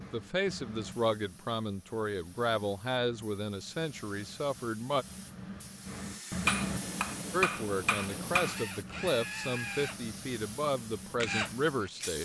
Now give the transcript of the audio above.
The face of this rugged promontory of gravel has, within a century, suffered much earthwork on the crest of the cliff some 50 feet above the present river state.